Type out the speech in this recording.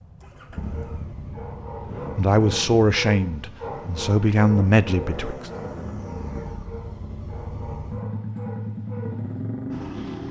And I was sore ashamed, and so began the medley betwixt them.